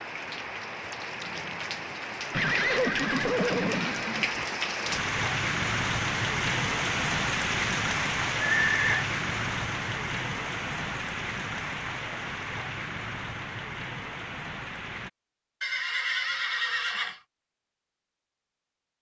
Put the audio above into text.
(no speech)